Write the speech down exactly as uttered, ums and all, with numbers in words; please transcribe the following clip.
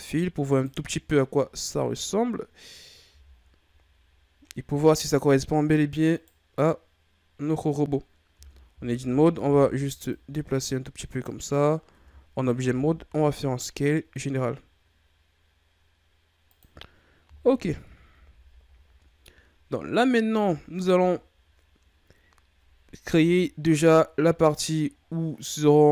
fil pour voir un tout petit peu à quoi ça ressemble. Et pour voir si ça correspond bel et bien à notre robot. On est in mode, on va juste déplacer un tout petit peu comme ça. En objet mode, on va faire un scale général. Ok. Donc là maintenant, nous allons créer déjà la partie où seront